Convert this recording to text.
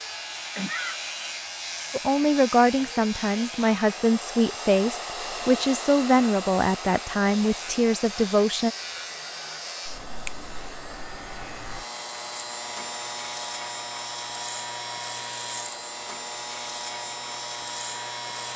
Only regarding sometimes my husband's sweet face, which is so venerable at that time with tears of devotion.